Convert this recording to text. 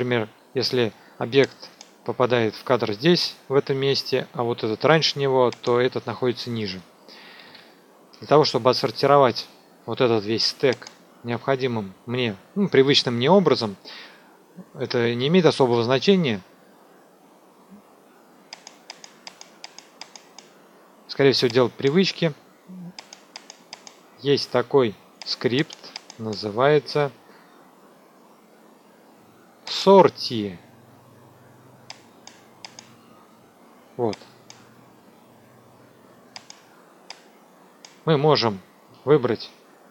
Например, если объект попадает в кадр здесь, в этом месте, а вот этот раньше него, то этот находится ниже. Для того, чтобы отсортировать вот этот весь стек необходимым мне, привычным мне образом, это не имеет особого значения. Скорее всего, дело привычки. Есть такой скрипт, называется Sortie. Вот. Мы можем выбрать